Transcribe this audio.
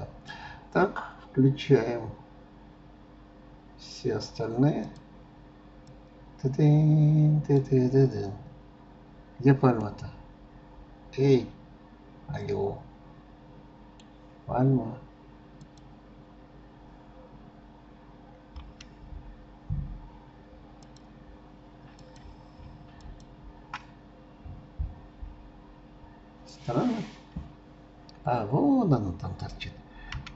Так, включаем все остальные. Где пальма-то? Эй, алло. Пальма. Странно. А, вон она там торчит.